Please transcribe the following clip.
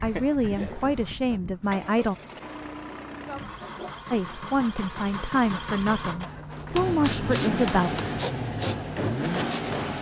I really am quite ashamed of my idol. Place one can find time for nothing. So much for Isabella.